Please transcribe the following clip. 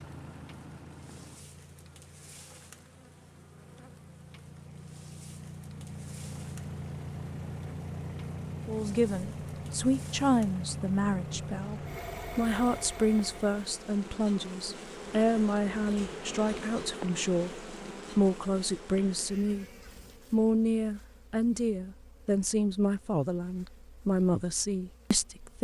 Given, sweet chimes the marriage bell. My heart springs first and plunges, ere my hand strike out from shore. More close it brings to me, more near and dear than seems my fatherland, my mother sea. Mystic